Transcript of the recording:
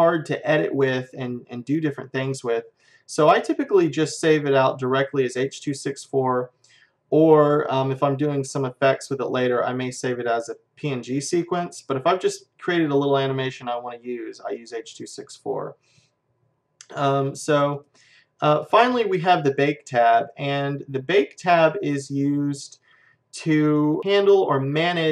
hard to edit with and do different things with. So I typically just save it out directly as H.264, or if I'm doing some effects with it later, I may save it as a PNG sequence. But if I've just created a little animation I want to use, I use H.264. Finally, we have the Bake tab, and the Bake tab is used to handle or manage